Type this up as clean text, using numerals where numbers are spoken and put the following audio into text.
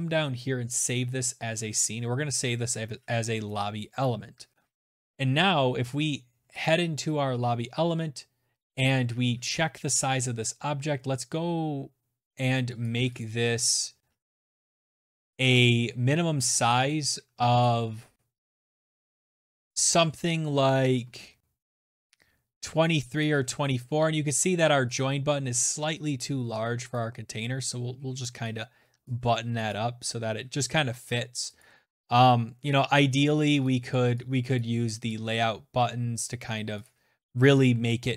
come down here and save this as a scene. We're going to save this as a lobby element. And now if we head into our lobby element and we check the size of this object, let's go and make this a minimum size of something like 23 or 24. And you can see that our join button is slightly too large for our container. So we'll just kind of button that up so that it just kind of fits. You know, ideally we could use the layout buttons to kind of really make it